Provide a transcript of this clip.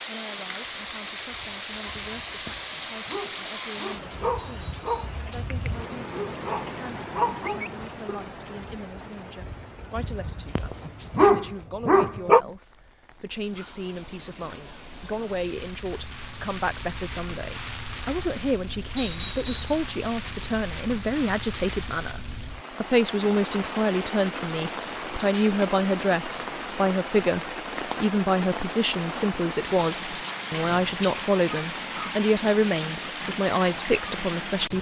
When I arrived, I found her suffering from one of the worst attacks of typhus I ever remember to have seen, and I think it my duty to stop the candle and believe her life to be in imminent danger. Write a letter to her, saying that you have gone away for your health, for change of scene and peace of mind. Gone away, in short, to come back better someday. I was not here when she came, but was told she asked for Turner in a very agitated manner. Her face was almost entirely turned from me, but I knew her by her dress, by her figure, even by her position, simple as it was, and why I should not follow them, and yet I remained, with my eyes fixed upon the freshly